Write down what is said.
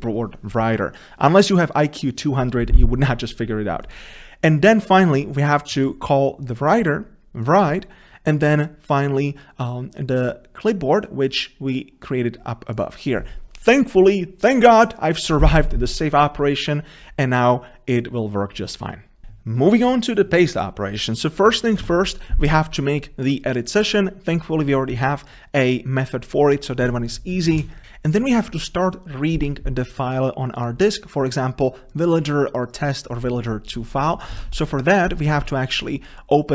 board writer. Unless you have IQ 200, you would not just figure it out. And then finally, we have to call the writer, write, and then finally the clipboard, which we created up above here. Thankfully, thank God, I've survived the save operation, and now it will work just fine. Moving on to the paste operation. So first things first, we have to make the edit session. Thankfully, we already have a method for it, so that one is easy. And then we have to start reading the file on our disk, for example, villager or test or villager2 file. So for that, we have to actually open